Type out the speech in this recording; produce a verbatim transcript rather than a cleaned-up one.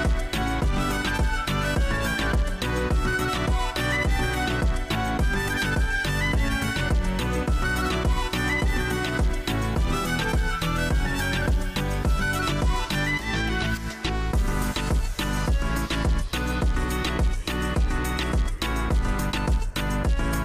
(no speech)